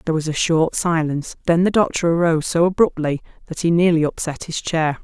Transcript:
There was a short silence. Then the doctor arose so abruptly that he nearly upset his chair.